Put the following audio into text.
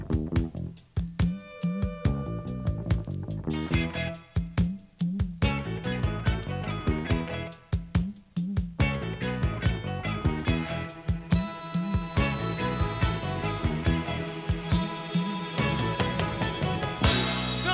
(no speech)